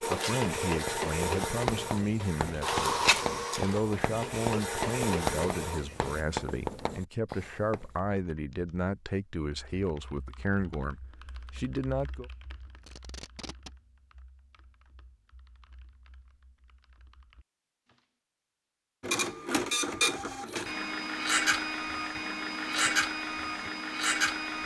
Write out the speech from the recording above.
A friend, he explained, had promised to meet him in that place, and though the shopwoman plainly doubted his veracity and kept a sharp eye that he did not take to his heels with the cairngorm, she did not go.